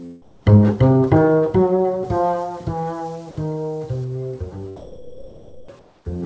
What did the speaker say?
(no speech)